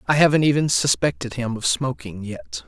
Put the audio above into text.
I haven't even suspected him of smoking yet.